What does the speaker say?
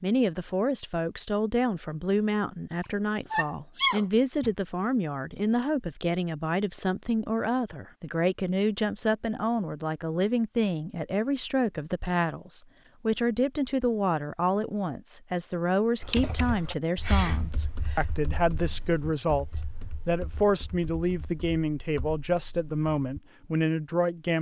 Many of the forest folk stole down from Blue Mountain after nightfall and visited the farmyard in the hope of getting a bite of something or other. The great canoe jumps up and onward like a living thing at every stroke of the paddles, which are dipped into the water all at once as the rowers keep time to their songs. It had this good result, that it forced me to leave the gaming table just at the moment when an adroit gambler